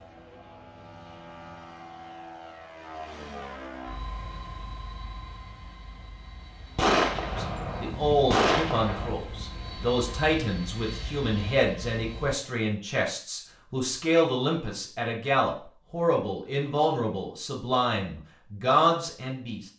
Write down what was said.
The old Hippon-Crows, those titans with human heads and equestrian chests, who scaled Olympus at a gallop, horrible, invulnerable, sublime, gods and beasts.